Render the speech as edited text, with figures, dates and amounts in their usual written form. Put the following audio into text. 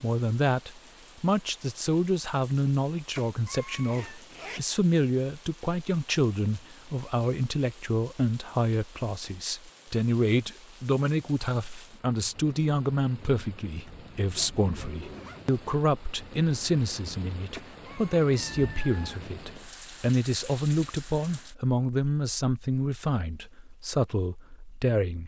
More than that, much that soldiers have no knowledge or conception of is familiar to quite young children of our intellectual and higher classes. At any rate, Dominic would have understood the younger man perfectly, if scornfully. You corrupt inner cynicism in it, but there is the appearance of it, and it is often looked upon among them as something refined, subtle, daring,